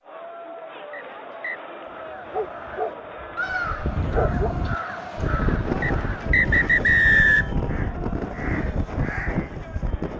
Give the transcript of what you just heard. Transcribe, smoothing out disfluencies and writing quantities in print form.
(no speech)